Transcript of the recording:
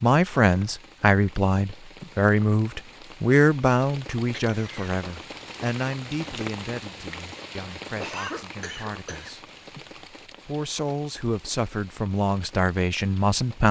"My friends," I replied, very moved, "we're bound to each other forever, and I'm deeply indebted to you, young fresh oxygen particles. Poor souls who have suffered from long starvation mustn't pound